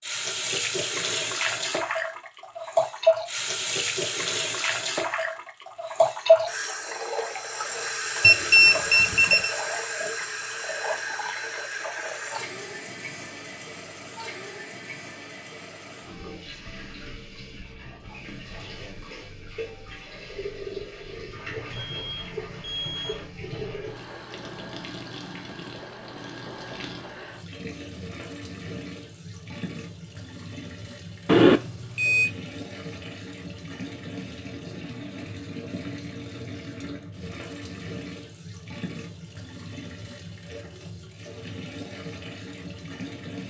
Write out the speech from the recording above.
(no speech)